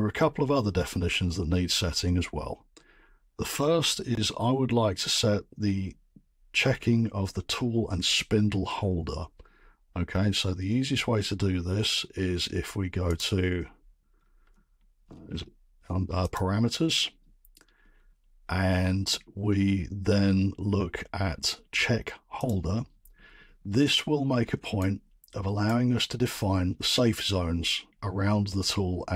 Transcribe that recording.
There are a couple of other definitions that need setting as well. The first is I would like to set the checking of the tool and spindle holder. Okay, so the easiest way to do this is if we go to parameters, and we then look at check holder. This will make a point of allowing us to define safe zones around the tool